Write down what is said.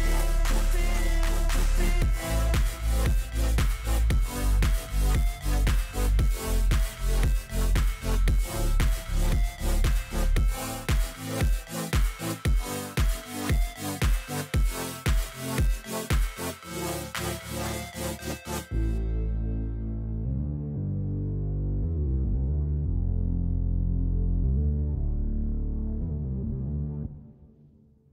(no speech)